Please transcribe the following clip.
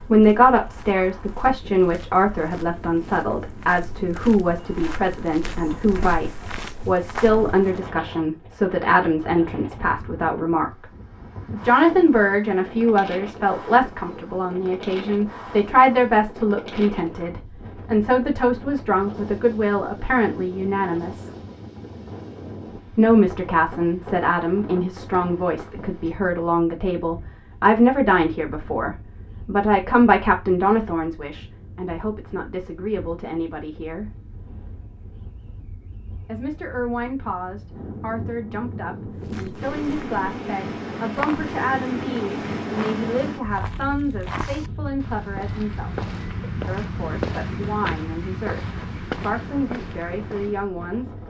When they got upstairs, the question which Arthur had left unsettled, as to who was to be president and who vice, was still under discussion, so that Adam's entrance passed without remark. As Jonathan Burge and a few others felt less comfortable on the occasion, they tried their best to look contented, and so the toast was drunk with a goodwill apparently unanimous. "No, Mr. Casson," said Adam, in his strong voice that could be heard along the table, "I've never dined here before, but I come by Captain Donnithorne's wish, and I hope it's not disagreeable to anybody here." As Mr. Irwine paused, Arthur jumped up, and filling his glass said, "A bumper to Adam Bede, and may he live to have sons as faithful and clever as himself." There, of course, but wine and dessert. Sparkling gooseberry for the young ones,